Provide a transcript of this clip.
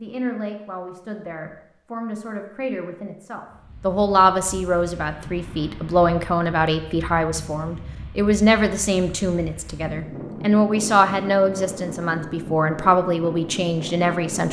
The inner lake, while we stood there, formed a sort of crater within itself. The whole lava sea rose about 3 feet. A blowing cone about 8 feet high was formed. It was never the same 2 minutes together. And what we saw had no existence a month before and probably will be changed in every century